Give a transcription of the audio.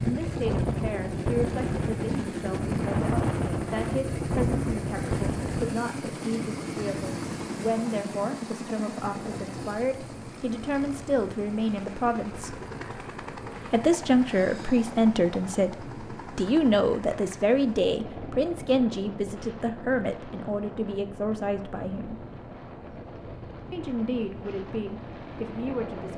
In this state of despair, he reflected to position himself in such a way that his presence in the capital could not exceed disagreeable. When, therefore, his term of office expired, he determined still to remain in the province. At this juncture, a priest entered and said, "Do you know that this very day Prince Genji visited the hermit in order to be exorcised by him?" Strange indeed would it be if we were to discover